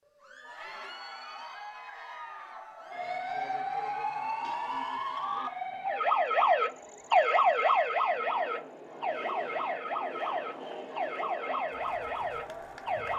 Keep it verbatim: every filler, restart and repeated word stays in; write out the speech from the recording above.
(no speech)